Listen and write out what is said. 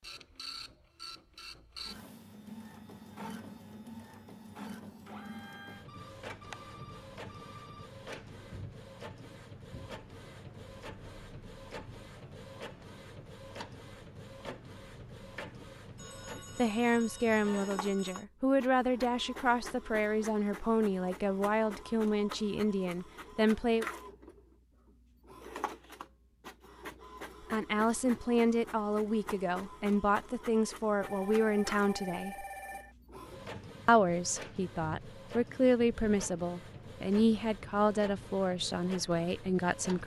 The harum-scarum little Ginger, who would rather dash across the prairies on her pony like a wild Comanche Indian than play. Aunt Allison planned it all a week ago and bought the things for it while we were in town today. Hours, he thought, were clearly permissible, and he had called at a florist on his way and got some